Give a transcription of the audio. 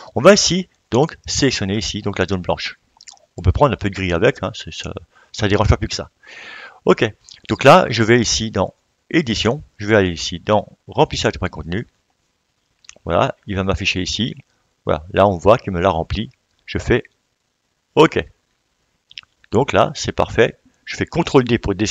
On va ici, donc, sélectionner ici, donc la zone blanche. On peut prendre un peu de gris avec, hein, ça dérange pas plus que ça. Ok, donc là, je vais ici dans édition, je vais aller ici dans remplissage de pré-contenu. Voilà, il va m'afficher ici. Voilà, là on voit qu'il me l'a rempli. Je fais OK. Donc là, c'est parfait. Je fais CTRL D pour